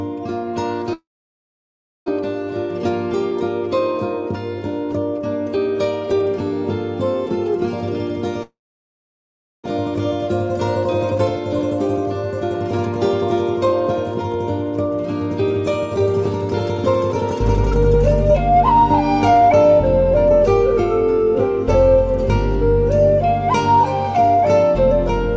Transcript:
(no speech)